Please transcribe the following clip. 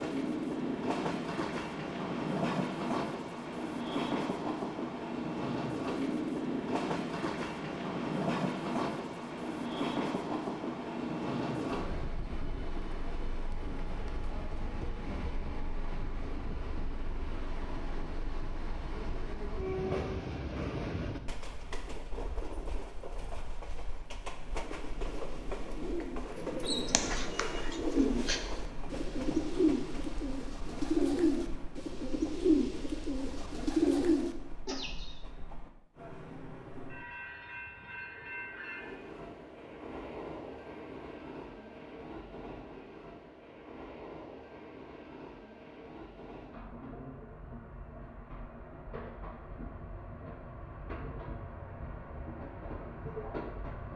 (no speech)